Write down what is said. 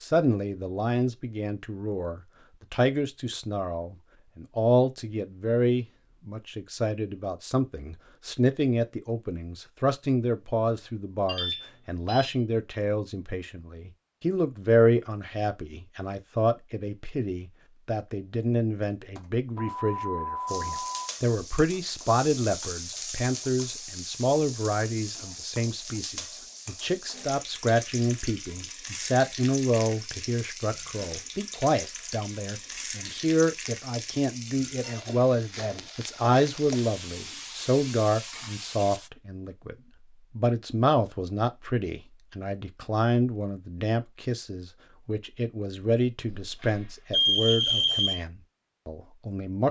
Suddenly the lions began to roar, the tigers to snarl, and all to get very much excited about something, sniffing at the openings, thrusting their paws through the bars, and lashing their tails impatiently. He looked very unhappy, and I thought it a pity that they didn't invent a big refrigerator for him. There were pretty spotted leopards, panthers, and smaller varieties of the same species. The chicks stopped scratching and peeping, and sat in a row to hear Strut crow. "Be quiet down there, and hear if I can't do it as well as Daddy." Its eyes were lovely, so dark and soft and liquid. But its mouth was not pretty, and I declined one of the damp kisses which it was ready to dispense at word of command. Only